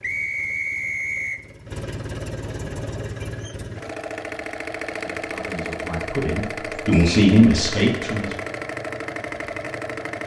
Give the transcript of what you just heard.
I put in, you will see him escape from it.